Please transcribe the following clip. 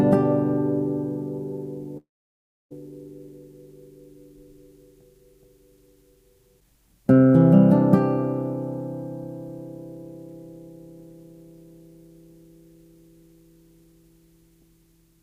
(no speech)